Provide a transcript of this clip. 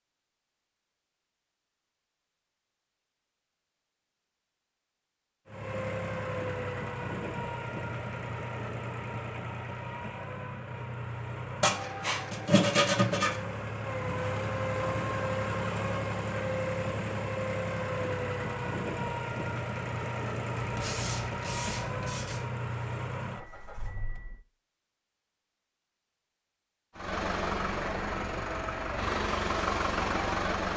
(no speech)